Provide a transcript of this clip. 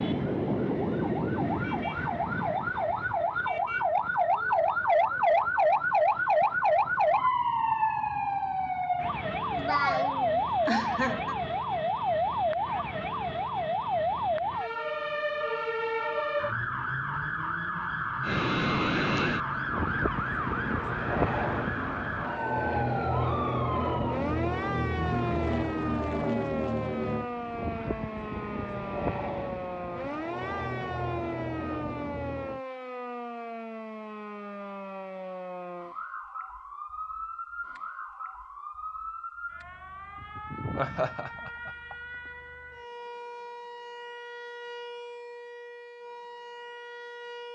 (no speech)